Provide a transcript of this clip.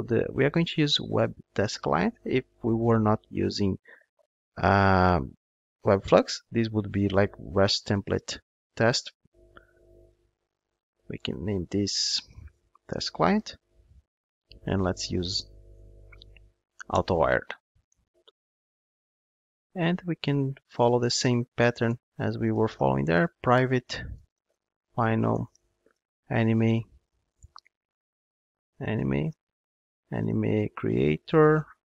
we are going to use Web Test Client. If we were not using Webflux, this would be like REST template test. We can name this test client, and let's use AutoWired. And we can follow the same pattern as we were following there: private, final, anime creator,